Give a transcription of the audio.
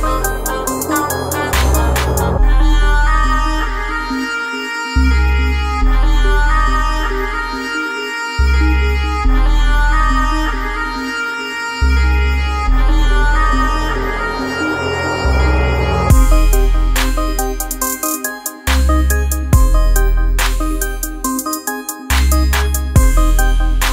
(no speech)